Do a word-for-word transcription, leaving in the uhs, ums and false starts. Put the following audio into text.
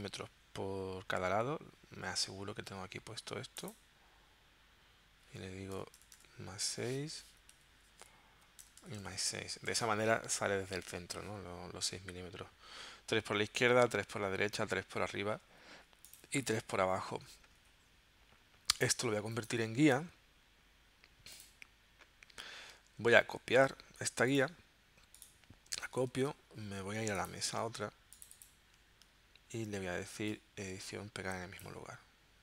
metros por cada lado. Me aseguro que tengo aquí puesto esto y le digo más seis y más seis. De esa manera sale desde el centro, ¿no? los, los seis milímetros. tres por la izquierda, tres por la derecha, tres por arriba y tres por abajo. Esto lo voy a convertir en guía. Voy a copiar esta guía, la copio, me voy a ir a la mesa otra y le voy a decir edición, pegar en el mismo lugar.